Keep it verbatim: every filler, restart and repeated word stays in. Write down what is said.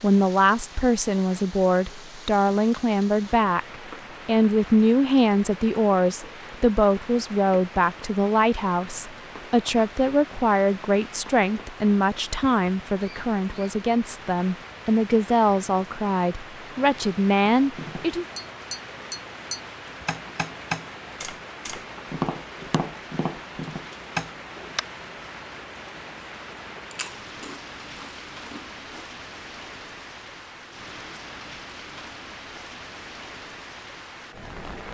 When the last person was aboard, Darling clambered back, and with new hands at the oars the boat was rowed back to the lighthouse, a trip that required great strength and much time, for the current was against them, and the gazelles all cried, "Wretched man! It is